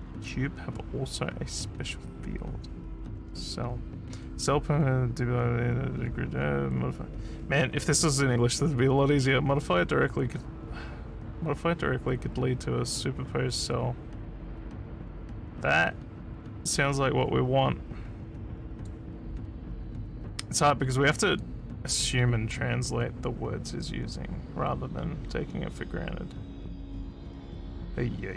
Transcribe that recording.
Cube have also a special field. Cell permanent modify. Man, if this was in English, this would be a lot easier. Modify it directly could lead to a superposed cell. That sounds like what we want. It's hard because we have to assume and translate the words he's using rather than taking it for granted. Yeah.